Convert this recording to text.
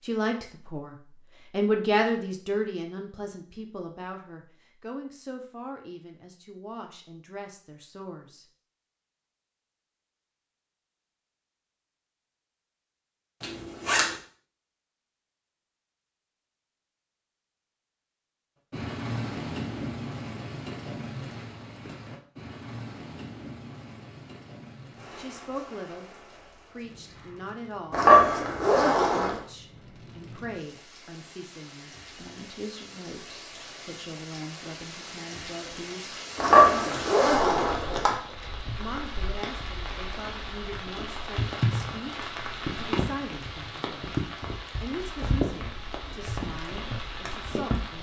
She liked the poor, and would gather these dirty and unpleasant people about her, going so far even as to wash and dress their sores. She spoke little, preached not at all, much, and prayed unceasingly. And his right, said Chauvelin, rubbing his hands well pleased. Monica had asked him if they thought it needed more strength to speak or to be silent that day, and which was easier, to smile or to sulk